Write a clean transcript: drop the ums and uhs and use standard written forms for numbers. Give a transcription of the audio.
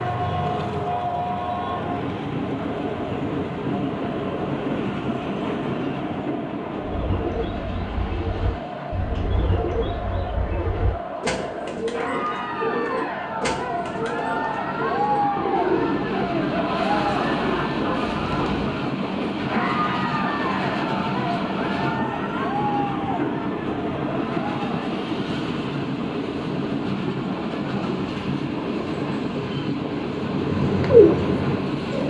(no speech)